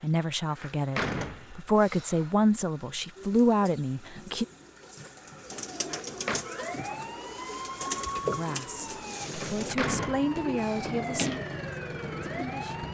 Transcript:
I never shall forget it. Before I could say one syllable, she flew out at me, grass, for to explain the reality of the condition.